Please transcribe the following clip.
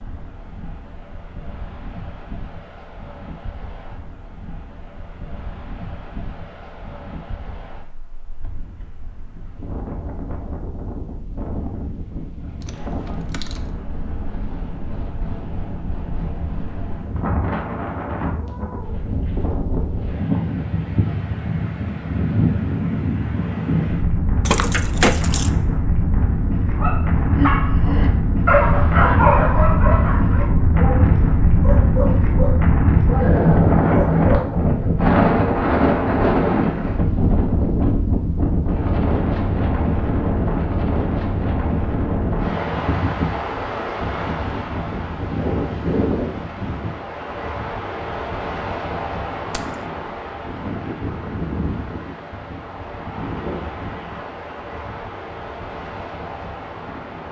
(no speech)